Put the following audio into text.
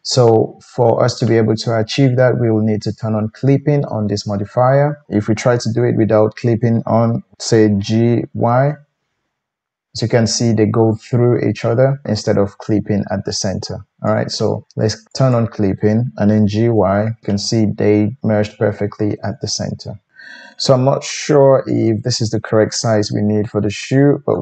So for us to be able to achieve that, we will need to turn on clipping on this modifier. If we try to do it without clipping on, say, GY, as you can see, they go through each other instead of clipping at the center. All right, so let's turn on clipping, and then GY, you can see they merged perfectly at the center. So I'm not sure if this is the correct size we need for the shoe, but